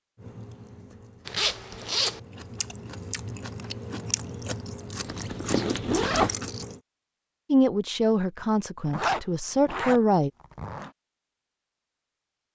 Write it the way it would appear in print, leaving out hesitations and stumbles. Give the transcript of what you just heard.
Thinking it would show her consequence to assert her right.